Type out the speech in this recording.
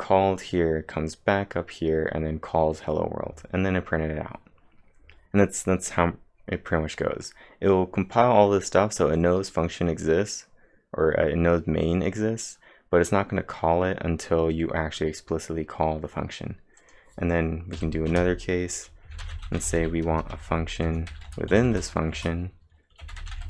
called here, comes back up here, and then calls hello world, and then it printed it out. And that's how it pretty much goes. It will compile all this stuff so it knows function exists, or it knows main exists, but it's not going to call it until you actually explicitly call the function. And then we can do another case and say we want a function within this function,